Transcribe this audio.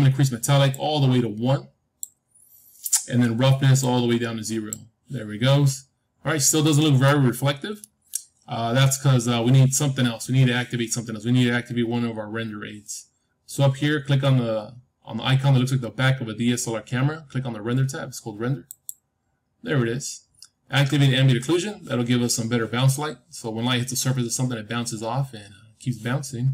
increase metallic all the way to 1. And then roughness all the way down to 0. There it goes. All right, still doesn't look very reflective. That's because we need something else. We need to activate something else. We need to activate one of our render aids. So up here, click on the icon that looks like the back of a DSLR camera. Click on the render tab. It's called render. There it is. Activate ambient occlusion. That'll give us some better bounce light. So when light hits the surface of something, it bounces off and keeps bouncing.